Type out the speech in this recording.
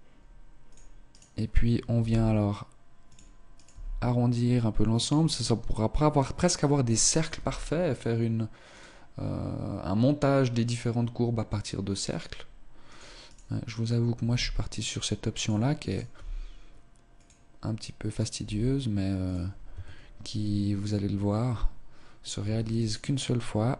Et puis on vient alors arrondir un peu l'ensemble. Ça pourra presque avoir des cercles parfaits et faire un montage des différentes courbes à partir de cercles. Je vous avoue que moi je suis parti sur cette option là qui est un petit peu fastidieuse, mais qui, vous allez le voir, se réalise qu'une seule fois.